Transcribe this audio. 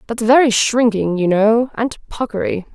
That's very shrinking, you know, and puckery.